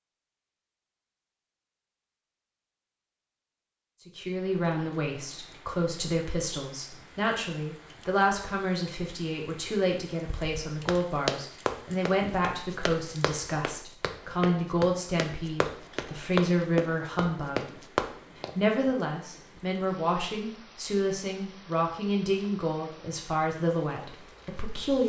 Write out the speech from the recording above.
securely round the waist, close to their pistols. Naturally, the last comers of 58 were too late to get a place on the gold bars, and they went back to the coast in disgust, calling the gold stampede the Fraser River humbug. Nevertheless, men were washing, sluicing, rocking, and digging gold as far as Lillooet. A peculiar